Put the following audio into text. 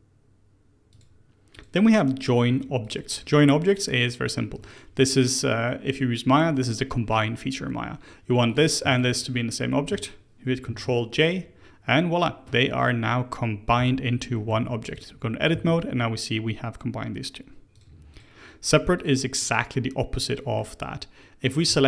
Then we have join objects. Join objects is very simple. This is, if you use Maya, this is the combine feature in Maya. You want this and this to be in the same object. You hit Ctrl-J, and voila, they are now combined into one object. So go to edit mode, and now we see we have combined these two. Separate is exactly the opposite of that. If we select